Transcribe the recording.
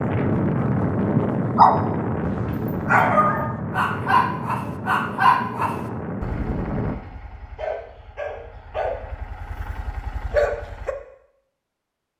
(no speech)